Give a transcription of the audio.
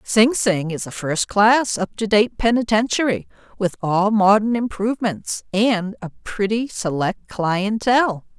Sing Sing is a first-class, up-to-date penitentiary with all modern improvements and a pretty select clientele.